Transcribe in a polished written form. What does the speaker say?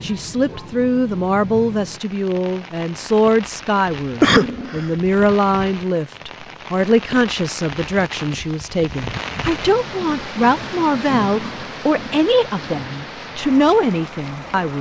She slipped through the marble vestibule and soared skyward in the mirror-lined lift, hardly conscious of the direction she was taking. I don't want Ralph Marvell or any of them to know anything.